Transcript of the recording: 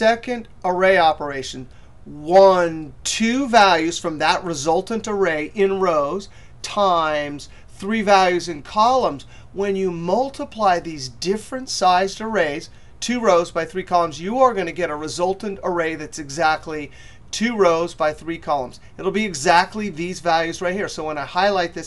second array operation. 1, 2 values from that resultant array in rows times 3 values in columns. When you multiply these different sized arrays, 2 rows by 3 columns, you are going to get a resultant array that's exactly 2 rows by 3 columns. It'll be exactly these values right here. So when I highlight this,